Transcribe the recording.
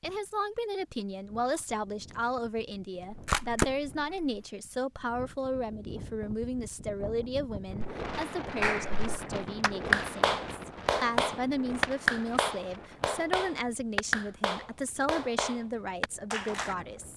It has long been an opinion, well established all over India, that there is not in nature so powerful a remedy for removing the sterility of women as the prayers of these sturdy, naked saints. Asked by the means of a female slave, settled an assignation with him at the celebration of the rites of the good goddess.